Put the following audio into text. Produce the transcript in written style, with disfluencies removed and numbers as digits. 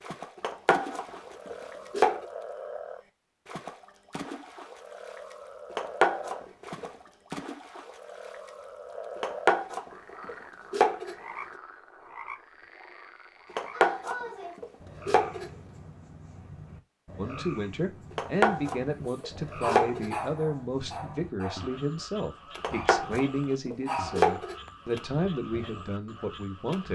To Winter, and began at once to ply the other most vigorously himself, exclaiming as he did so, "The time that we have done what we wanted